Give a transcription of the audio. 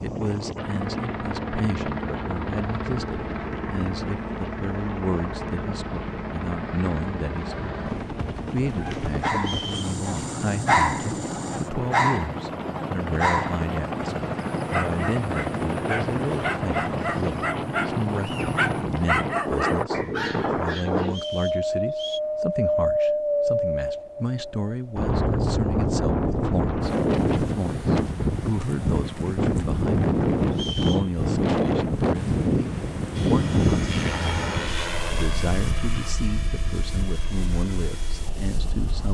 It was as if his passion for her had existed, as if the very words that he spoke, without knowing that he spoke them, created a passion that he long I had for 12 years, in a rarefied atmosphere. What I then had to was a little thing, some record of men business, traveling amongst larger cities, something harsh, something masculine. My story was concerning itself with Florence, who heard those words from behind her, the colonial situation for its complete, working the desire to deceive the person with whom one lives as to some